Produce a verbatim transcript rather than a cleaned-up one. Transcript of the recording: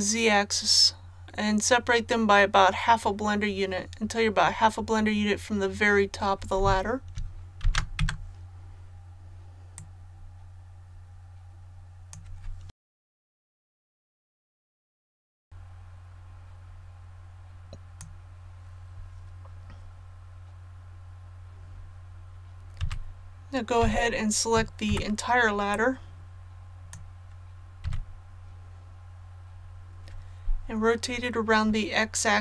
z-axis and separate them by about half a blender unit until you're about half a blender unit from the very top of the ladder. Now go ahead and select the entire ladder and rotate it around the x-axis.